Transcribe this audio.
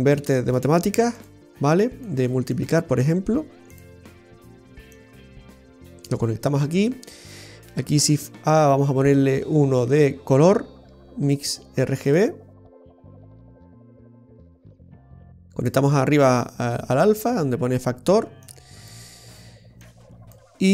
Converte de matemáticas, ¿vale? De multiplicar, por ejemplo. Lo conectamos aquí. Aquí Shift A, vamos a ponerle uno de color, Mix RGB. Conectamos arriba al alfa, donde pone factor.